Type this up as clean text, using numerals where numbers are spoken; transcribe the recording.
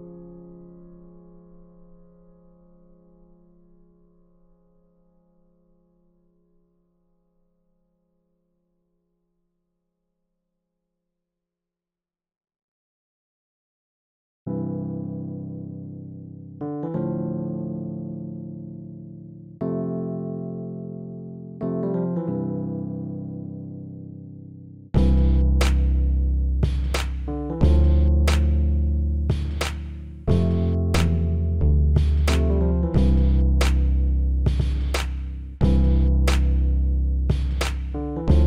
(no speech)